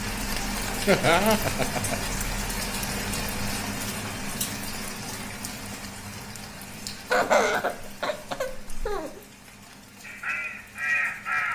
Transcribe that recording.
(no speech)